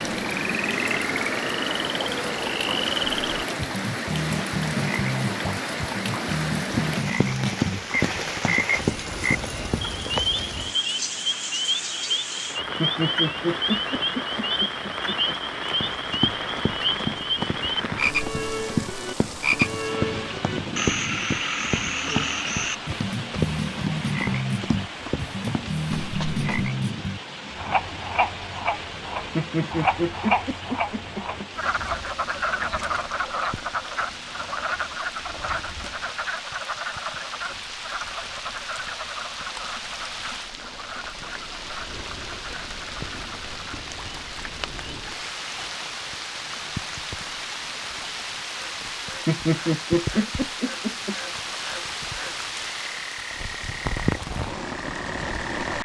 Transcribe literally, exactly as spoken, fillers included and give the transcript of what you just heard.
(no speech)